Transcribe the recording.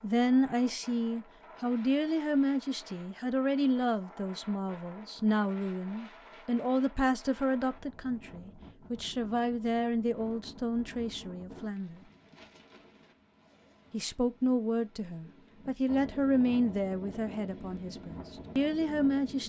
Then I see how dearly Her Majesty had already loved those marvels, now ruined, and all the past of her adopted country, which survived there in the old stone tracery of Flanders. He spoke no word to her, but he let her remain there with her head upon his breast. Dearly Her Majesty